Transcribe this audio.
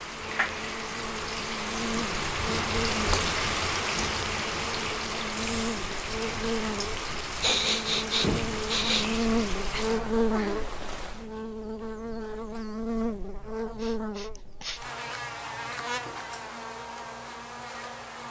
(no speech)